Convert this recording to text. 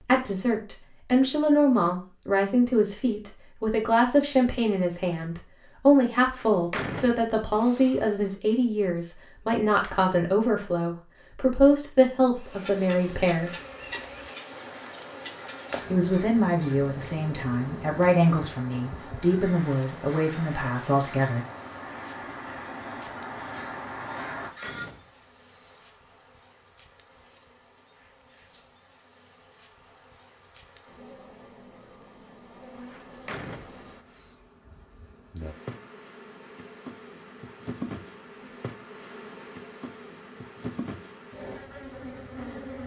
At dessert, M. Gillenormand, rising to his feet, with a glass of champagne in his hand, only half full so that the palsy of his 80 years might not cause an overflow, proposed the health of the married pair. It was within my view at the same time, at right angles from me, deep in the wood, away from the paths altogether.